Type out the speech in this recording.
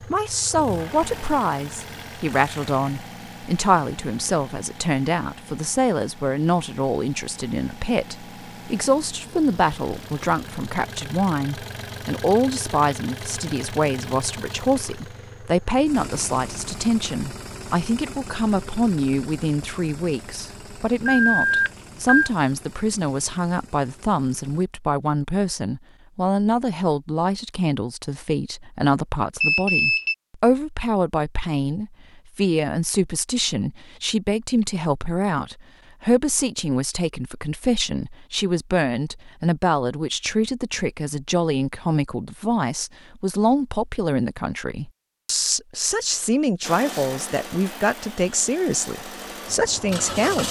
My soul, what a prize! He rattled on, entirely to himself as it turned out, for the sailors were not at all interested in a pet, exhausted from the battle or drunk from captured wine, and all despising the fastidious ways of Osterbridge Hawsey. They paid not the slightest attention. I think it will come upon you within 3 weeks, but it may not. Sometimes the prisoner was hung up by the thumbs and whipped by one person, while another held lighted candles to the feet and other parts of the body. Overpowered by pain, fear, and superstition, she begged him to help her out. Her beseeching was taken for confession, she was burned, and a ballad which treated the trick as a jolly and comical device was long popular in the country. Such seeming trifles that we've got to take seriously. Such things count,